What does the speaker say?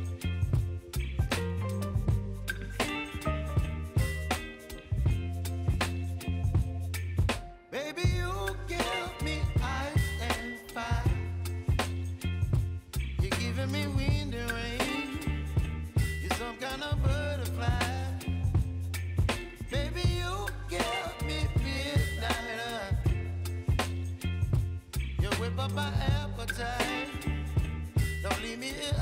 My appetite, don't leave me